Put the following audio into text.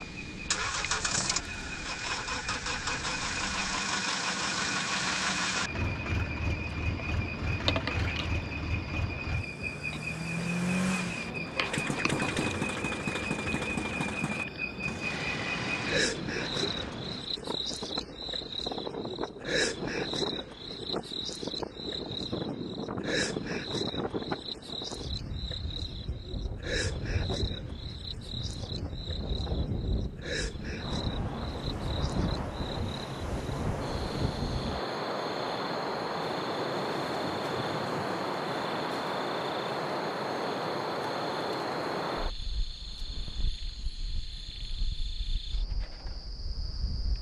(no speech)